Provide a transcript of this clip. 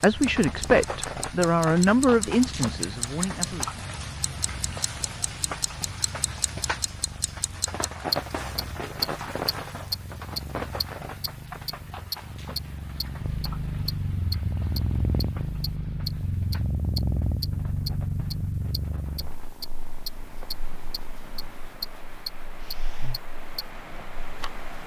As we should expect, there are a number of instances of warning apparitions.